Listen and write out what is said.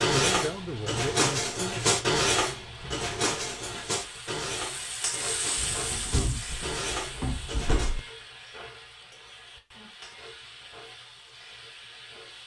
down the water.